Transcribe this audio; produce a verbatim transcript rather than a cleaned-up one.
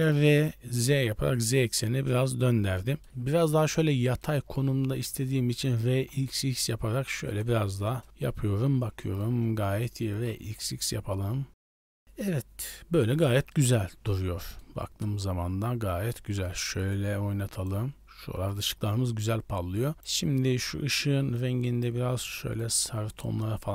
ve Z yaparak Z eksenine biraz döndürdüm. Biraz daha şöyle yatay konumda istediğim için V X X yaparak şöyle biraz daha yapıyorum. Bakıyorum gayet iyi. V X X yapalım. Evet, böyle gayet güzel duruyor. Baktığım zaman da gayet güzel. Şöyle oynatalım. Şuralarda ışıklarımız güzel parlıyor. Şimdi şu ışığın renginde biraz şöyle sarı tonlara falan